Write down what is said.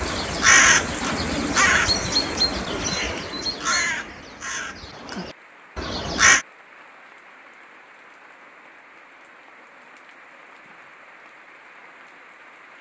(no speech)